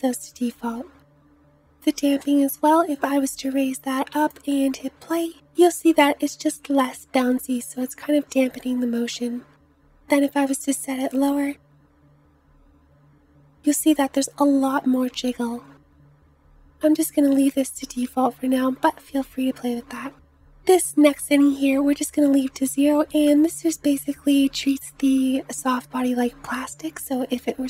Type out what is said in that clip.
that's the default. The damping as well, if I was to raise that up and hit play, you'll see that it's just less bouncy, so it's kind of dampening the motion. Then if I was to set it lower, you'll see that there's a lot more jiggle. I'm just going to leave this to default for now, but feel free to play with that. This next setting here, we're just going to leave to 0, and this just basically treats the soft body like plastic, so if it were